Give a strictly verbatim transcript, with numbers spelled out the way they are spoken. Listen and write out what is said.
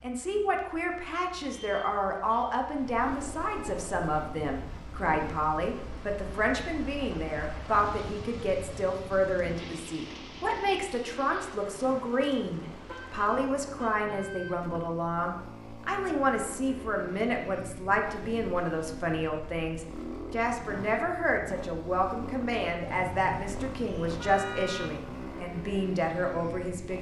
And see what queer patches there are all up and down the sides of some of them, cried Polly. But the Frenchman, being there, thought that he could get still further into the seat. What makes the trunks look so green? Polly was crying as they rumbled along. I only want to see for a minute what it's like to be in one of those funny old things. Jasper never heard such a welcome command as that Mister King was just issuing, and beamed at her over his big